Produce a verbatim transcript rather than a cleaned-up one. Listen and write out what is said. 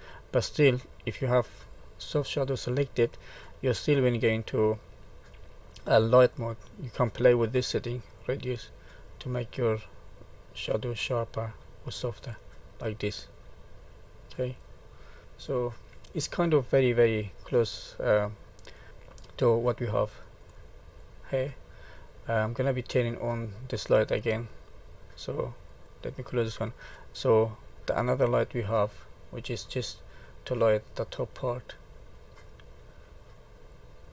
but still, if you have soft shadow selected, you're still when you get into a light mode, you can play with this setting, reduce, to make your shadow sharper or softer, like this. Okay, so it's kind of very very close uh, to what we have here. uh, I'm gonna be turning on this light again, so let me close this one. So the another light we have, which is just to light the top part.